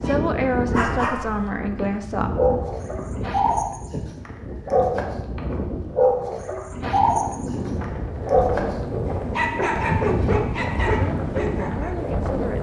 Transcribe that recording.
Several arrows had struck his armor and glanced up.